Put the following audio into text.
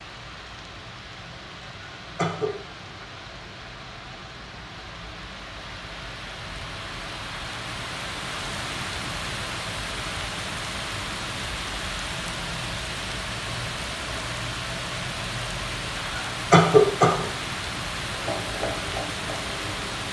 (no speech)